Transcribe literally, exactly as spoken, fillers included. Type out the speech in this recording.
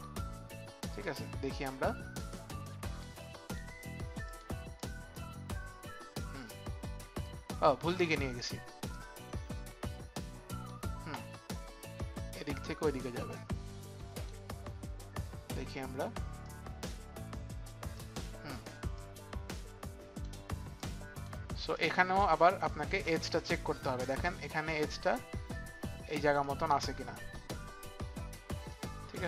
ঠিক আছে, দেখি আমরা ভুল দিকে নিয়ে গেছি। হুম এদিক থেকে ওইদিকে যাবে, দেখি আমরা সো এখানেও আবার আপনাকে এজটা চেক করতে হবে। দেখেন এখানে এজটা এই জায়গা মতন আছে কিনা, ঠিক